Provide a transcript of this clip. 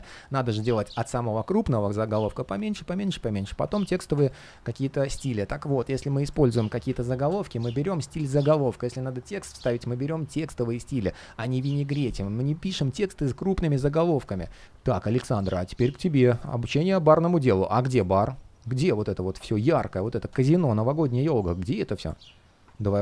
Надо же делать от самого крупного заголовка поменьше, поменьше, поменьше. Потом текстовые какие-то стили. Так вот, если мы используем какие-то заголовки, мы берем стиль заголовка. Если надо текст вставить, мы берем текстовые стили, а не винегретим. Мы не пишем тексты с крупными заголовками. Так, Александра, а теперь к тебе. Обучение барному делу. А где бар? Где вот это вот все яркое, вот это казино, новогодняя елка? Где это все?